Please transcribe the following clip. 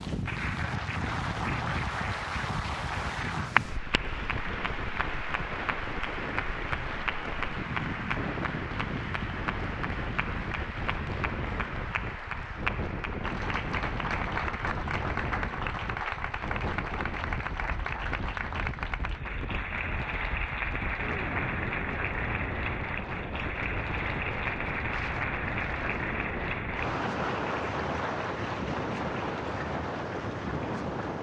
(no speech)